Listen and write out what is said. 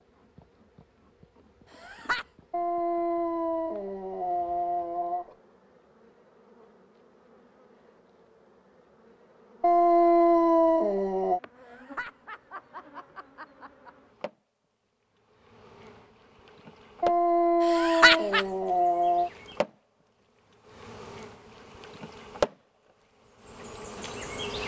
(no speech)